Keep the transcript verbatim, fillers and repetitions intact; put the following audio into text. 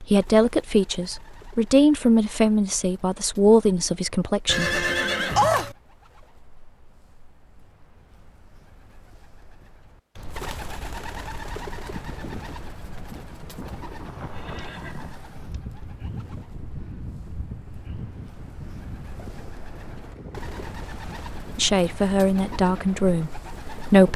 He had delicate features, redeemed from effeminacy by the swarthiness of his complexion. Oh! Shade for her in that darkened room. No